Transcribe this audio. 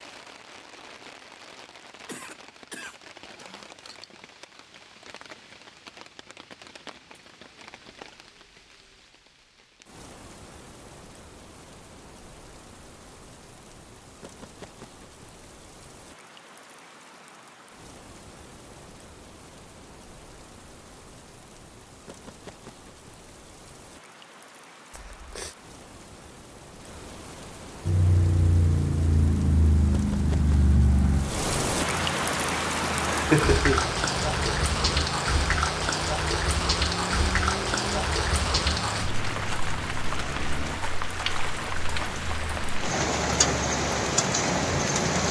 (no speech)